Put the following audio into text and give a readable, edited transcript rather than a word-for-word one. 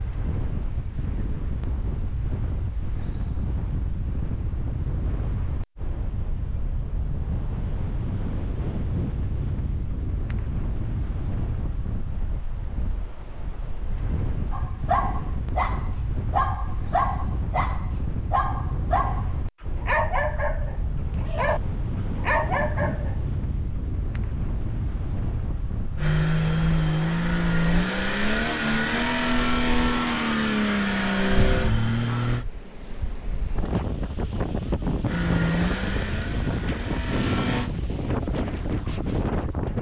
(no speech)